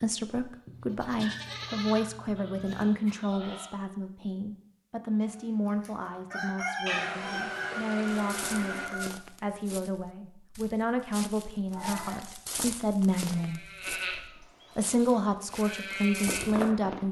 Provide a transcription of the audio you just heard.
Mr. Brooke, goodbye. Her voice quivered with an uncontrollable spasm of pain, but the misty, mournful eyes did not swirl from him. Mary rocked him wistfully as he rode away, with an unaccountable pain in her heart. She said, "Magdalene." A single hot scorch of crimson flamed up and